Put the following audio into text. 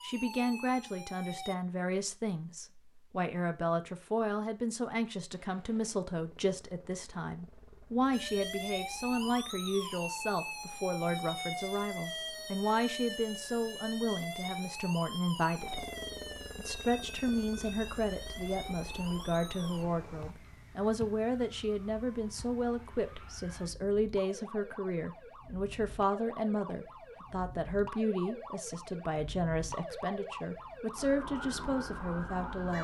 She began gradually to understand various things. Why Arabella Trefoil had been so anxious to come to Mistletoe just at this time. Why she had behaved so unlike her usual self before Lord Rufford's arrival. And why she had been so unwilling to have Mr. Morton invited. It stretched her means and her credit to the utmost in regard to her wardrobe, and was aware that she had never been so well equipped since those early days of her career, in which her father and mother had thought that her beauty, assisted by a generous expenditure, would serve to dispose of her without delay.